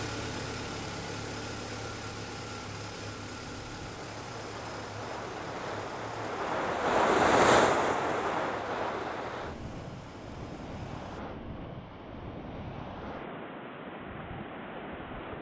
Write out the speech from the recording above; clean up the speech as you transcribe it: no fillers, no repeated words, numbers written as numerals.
(no speech)